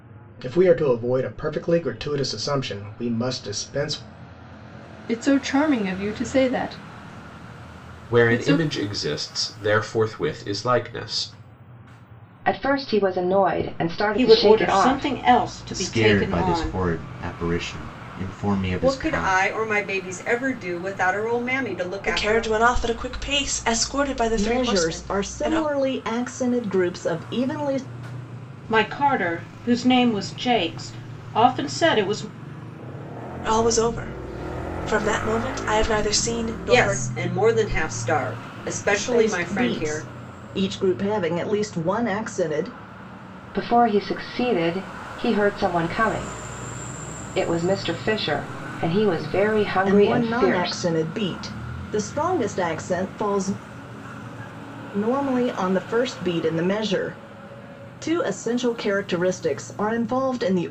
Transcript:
If we are to avoid a perfectly gratuitous assumption, we must dispense. It's so charming of you to say that. Where an image exists, there forthwith is likeness. At first he was annoyed and started to shake it off. He would order something else to be taken on. Scared by this horrid apparition, informed me of his power. What could I or my babies ever do without our old mammy to look after? The carriage went off at a quick pace, escorted by the three measures are similarly accented groups of evenly... My carter, whose name was Jakes, often said it was... All was over. From that moment, I have neither seen nor heard... Yes, and more than half starved, especially my friend here. Each group having at least one accented. Before he succeeded, he heard someone coming. It was Mr. Fisher, and he was very hungry and fierce. And one non-accented beat. The strongest accent falls normally on the first beat in the measure. Two essential characteristics are involved in the